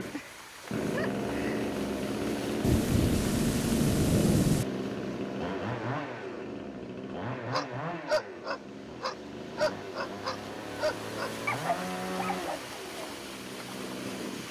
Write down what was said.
(no speech)